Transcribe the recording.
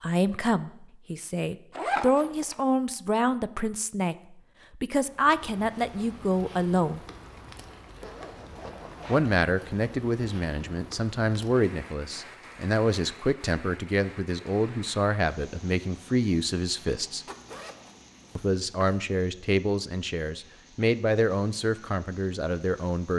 "I am come," he said, throwing his arms round the prince's neck, "because I cannot let you go alone." One matter connected with his management sometimes worried Nicholas, and that was his quick temper together with his old hussar habit of making free use of his fists. Sofas, armchairs, tables, and chairs, made by their own serf carpenters out of their own